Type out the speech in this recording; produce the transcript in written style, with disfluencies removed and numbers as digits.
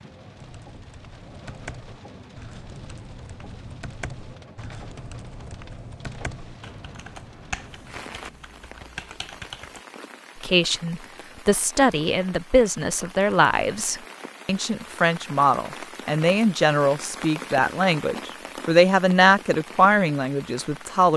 The study and the business of their lives. Ancient French model, and they in general speak that language, for they have a knack at acquiring languages with tolerance